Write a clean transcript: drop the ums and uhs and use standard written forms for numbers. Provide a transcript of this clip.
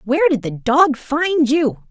Where did the dog find you?